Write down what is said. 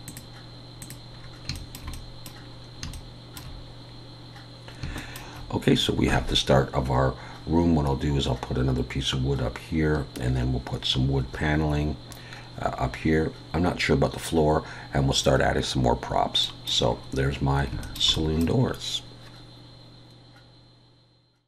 Okay, so we have the start of our room. What I'll do is I'll put another piece of wood up here, and then we'll put some wood paneling up here. I'm not sure about the floor, and we'll start adding some more props. So there's my saloon doors.